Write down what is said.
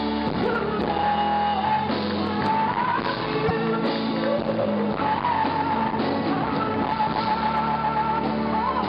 (no speech)